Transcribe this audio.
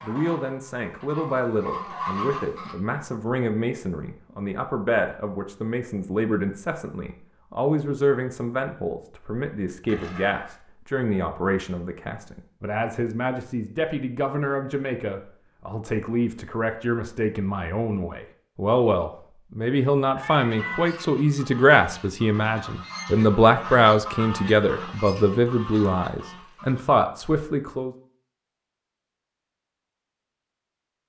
The wheel then sank little by little, and with it the massive ring of masonry, on the upper bed of which the masons labored incessantly, always reserving some vent holes to permit the escape of gas during the operation of the casting. But as His Majesty's Deputy Governor of Jamaica, I'll take leave to correct your mistake in my own way. Well, well, maybe he'll not find me quite so easy to grasp as he imagined. Then the black brows came together above the vivid blue eyes, and thought swiftly closed.